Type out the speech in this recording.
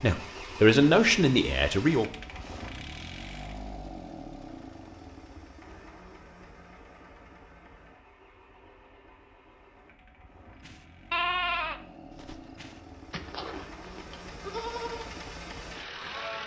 Now, there is a notion in the air to